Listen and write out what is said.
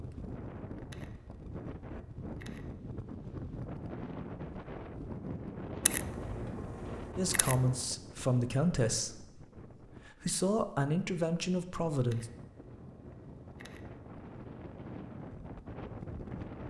Here's comments from the Countess, who saw an intervention of Providence.